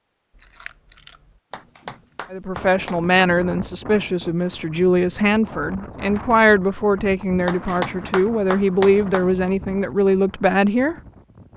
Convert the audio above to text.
By the professional manner than suspicious of Mr. Julius Handford, inquired before taking their departure too whether he believed there was anything that really looked bad here.